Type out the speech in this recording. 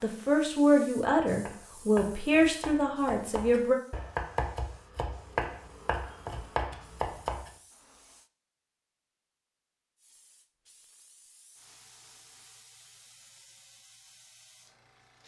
The first word you utter will pierce through the hearts of your brain.